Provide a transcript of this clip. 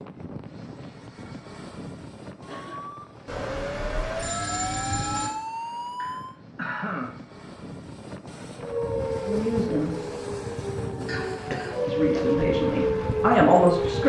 He's reading impatiently. I am almost